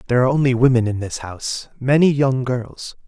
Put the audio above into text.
There are only women in this house, many young girls.